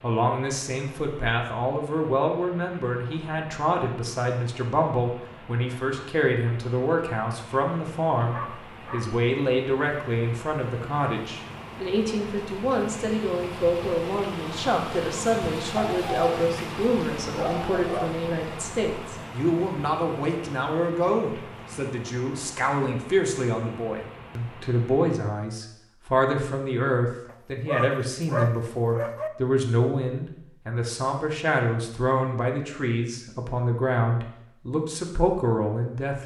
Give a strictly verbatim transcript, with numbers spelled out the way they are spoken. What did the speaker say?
Along this same footpath Oliver well remembered he had trotted beside Mister Bumble when he first carried him to the workhouse from the farm. His way lay directly in front of the cottage. In eighteen fifty-one, steady-going folk were alarmingly shocked at a suddenly short-lived outburst of bloomerism imported from the United States. "You were not awake an hour ago," said the Jew, scowling fiercely on the boy. To the boy's eyes, farther from the earth than he had ever seen them before, there was no wind, and the somber shadows thrown by the trees upon the ground looked sepulchral and deathly.